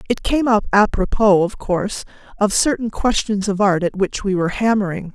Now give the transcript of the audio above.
It came up apropos, of course, of certain questions of art at which we were hammering.